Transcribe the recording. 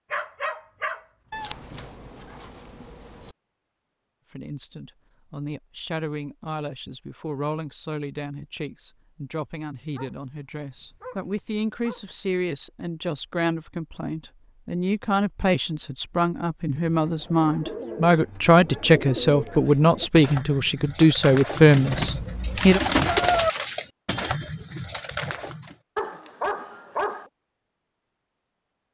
For an instant on the shadowing eyelashes before rolling slowly down her cheeks and dropping unheeded on her dress. But with the increase of serious and just ground of complaint, a new kind of patience had sprung up in her mother's mind. Margaret tried to check herself, but would not speak until she could do so with firmness.